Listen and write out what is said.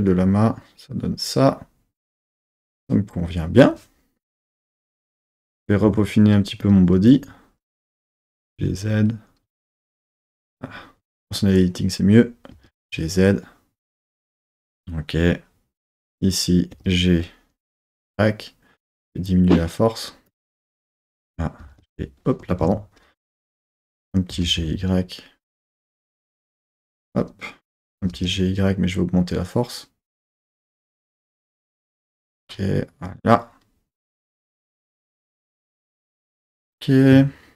de l'amas, ça donne ça. Ça me convient bien. Je vais repeaufiner un petit peu mon body. GZ. Ah. Personal editing, c'est mieux. GZ. Ok. Ici, G. Hack. Je vais diminuer la force. Ah. Et hop, là, pardon. Un petit GY. Hop. Un petit GY, mais je vais augmenter la force. Ok, voilà. Ok.